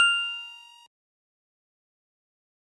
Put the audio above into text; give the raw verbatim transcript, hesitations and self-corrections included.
(no speech)